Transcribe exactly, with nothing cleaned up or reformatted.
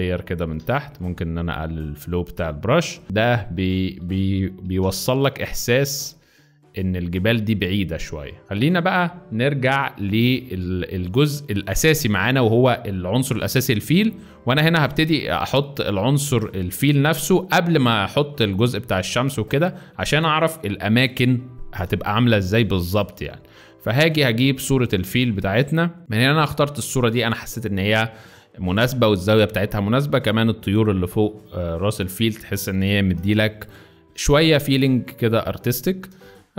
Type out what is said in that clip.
لاير كده من تحت. ممكن ان انا اقلل الفلو بتاع البرش ده. بي بي بيوصل لك احساس ان الجبال دي بعيدة شوية. خلينا بقى نرجع للجزء الاساسي معانا وهو العنصر الاساسي الفيل. وانا هنا هبتدي احط العنصر الفيل نفسه قبل ما احط الجزء بتاع الشمس وكده، عشان اعرف الاماكن هتبقى عاملة ازاي بالظبط يعني. فهاجي هجيب صورة الفيل بتاعتنا. من هنا انا اخترت الصورة دي، انا حسيت ان هي مناسبة والزاوية بتاعتها مناسبة. كمان الطيور اللي فوق راس الفيل تحس ان هي مديلك شوية فيلينج كده ارتستيك.